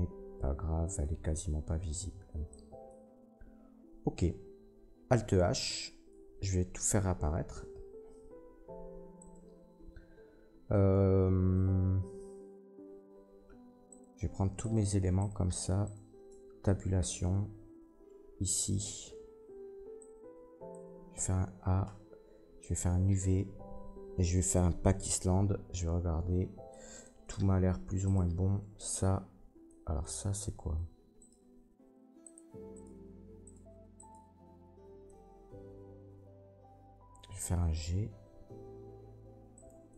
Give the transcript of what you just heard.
Pas grave, elle est quasiment pas visible. Ok. Alt H. Je vais tout faire apparaître. Je vais prendre tous mes éléments comme ça. Tabulation. Ici. Je vais faire un A. Je vais faire un UV. Et je vais faire un Pakistan. Je vais regarder. Tout m'a l'air plus ou moins bon. Ça. Alors ça c'est quoi? Je vais faire un G.